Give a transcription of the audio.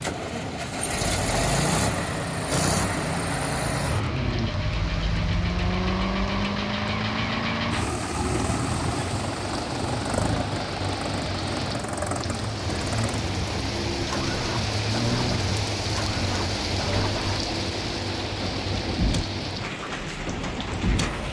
(no speech)